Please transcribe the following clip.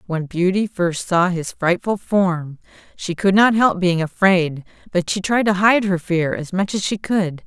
When Beauty first saw his frightful form, she could not help being afraid, but she tried to hide her fear as much as she could.